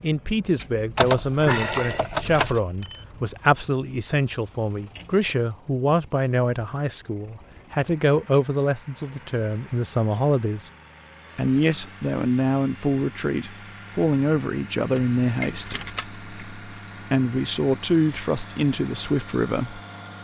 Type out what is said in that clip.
In Petersburg, there was a moment when a chaperone was absolutely essential for me. Grisha, who was by now at a high school, had to go over the lessons of the term in the summer holidays. And yet they were now in full retreat, falling over each other in their haste. And we saw two thrust into the swift river.